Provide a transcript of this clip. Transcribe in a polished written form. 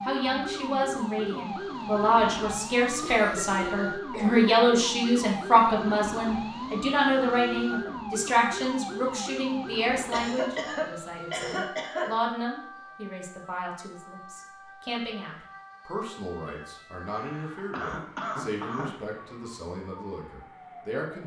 How young she was and radiant. The lodge was scarce fair beside her, in her yellow shoes and frock of muslin. I do not know the right name of them. Distractions, rook shooting, the Erse language, recited Sam. Laudanum, he raised the vial to his lips. Camping out. Personal rights are not interfered with, save in respect to the selling of the liquor. They are